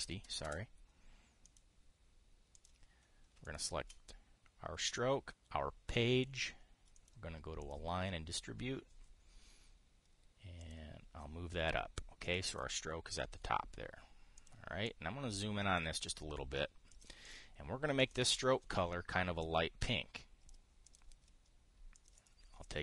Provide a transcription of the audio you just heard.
sorry. We're going to select our stroke, our page. We're going to go to Align and Distribute, and I'll move that up. Okay, so our stroke is at the top there. All right, and I'm going to zoom in on this just a little bit, and we're going to make this stroke color kind of a light pink.